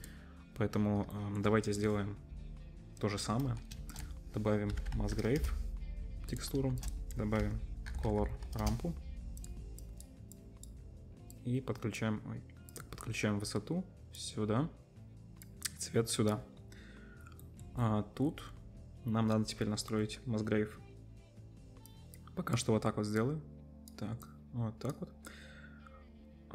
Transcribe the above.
Поэтому давайте сделаем то же самое. Добавим Musgrave текстуру, добавим Color рампу и подключаем высоту сюда, цвет сюда. А тут нам надо теперь настроить Musgrave. Пока что вот так вот сделаю. Так, вот так вот.